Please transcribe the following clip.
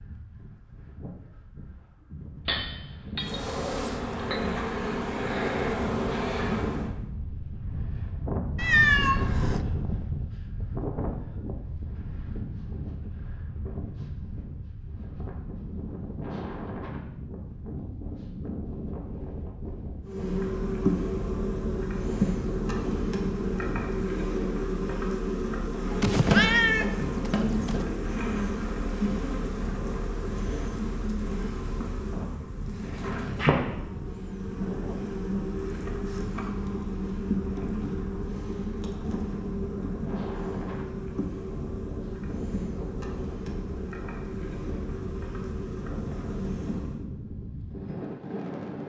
(no speech)